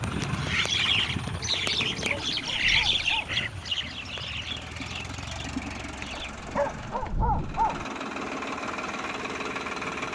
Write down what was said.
(no speech)